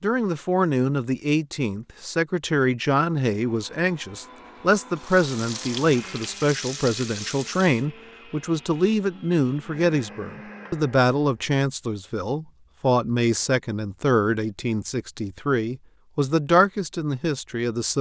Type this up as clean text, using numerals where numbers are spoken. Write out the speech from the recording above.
During the forenoon of the 18th, Secretary John Hay was anxious lest the president be late for the special presidential train, which was to leave at noon for Gettysburg. The Battle of Chancellorsville, fought May 2nd and 3rd, 1863, was the darkest in the history of the